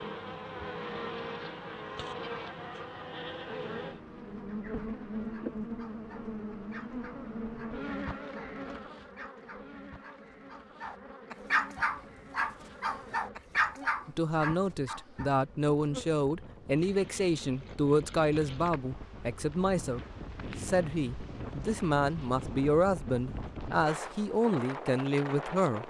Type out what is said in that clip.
To have noticed that no one showed any vexation towards Kailas Babu except myself, said he, "This man must be your husband, as he only can live with her."